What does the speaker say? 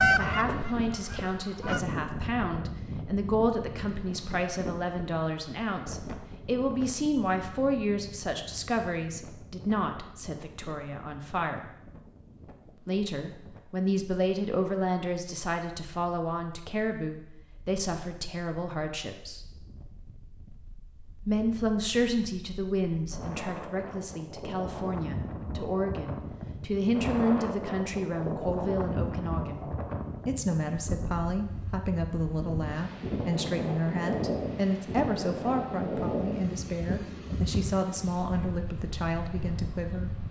If a half pint is counted as a half pound, and the gold at the company's price of $11 an ounce, it will be seen why 4 years of such discoveries did not set Victoria on fire. Later, when these belated overlanders decided to follow on to Cariboo, they suffered terrible hardships. Men flung certainty to the winds and trekked recklessly to California, to Oregon, to the hinterland of the country round Colville and Okanagan. "It's no matter," said Polly, hopping up with a little laugh and straightening her hat. "And it's ever so far," cried Polly, in despair, as she saw the small under lip of the child begin to quiver.